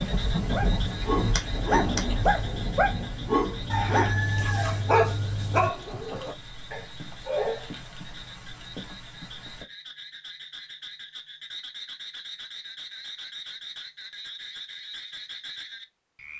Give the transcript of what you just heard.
(no speech)